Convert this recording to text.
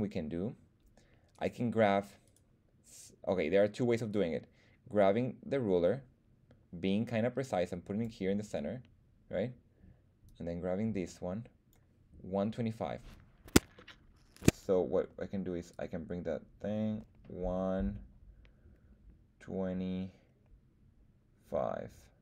we can do, I can grab, okay, there are two ways of doing it. Grabbing the ruler, being kind of precise and putting it here in the center, right? And then grabbing this one, 125. So what I can do is I can bring that thing, 125.